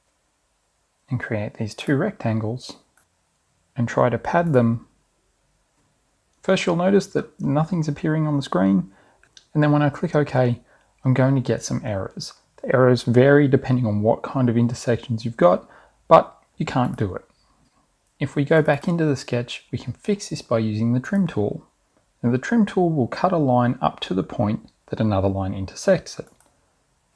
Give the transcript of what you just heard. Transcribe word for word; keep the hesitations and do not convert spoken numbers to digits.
and create these two rectangles and try to pad them. First you'll notice that nothing's appearing on the screen, and then when I click OK, I'm going to get some errors. The errors vary depending on what kind of intersections you've got, but you can't do it. If we go back into the sketch, we can fix this by using the trim tool. Now the trim tool will cut a line up to the point that another line intersects it.